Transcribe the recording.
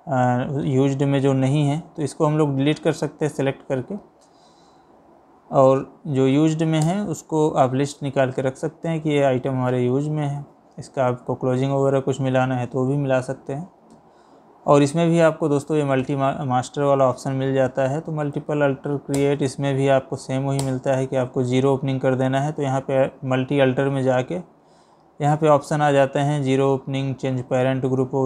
Used में जो नहीं है तो इसको हम लोग डिलीट कर सकते हैं सेलेक्ट करके, और जो यूज्ड में है उसको आप लिस्ट निकाल के रख सकते हैं कि ये आइटम हमारे यूज में है। इसका आपको क्लोजिंग वगैरह कुछ मिलाना है तो भी मिला सकते हैं। और इसमें भी आपको दोस्तों ये मल्टी मास्टर वाला ऑप्शन मिल जाता है। तो मल्टीपल अल्टर क्रिएट, इसमें भी आपको सेम वही मिलता है कि आपको 0 ओपनिंग कर देना है। तो यहाँ पे मल्टी अल्टर में जाके यहाँ पे ऑप्शन आ जाते हैं 0 ओपनिंग, चेंज पेरेंट ग्रुप